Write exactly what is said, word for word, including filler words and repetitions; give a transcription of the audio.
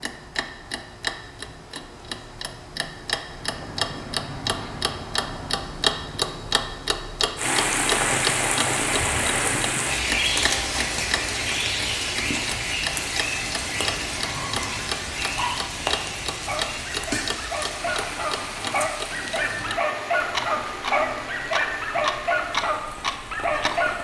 (no speech)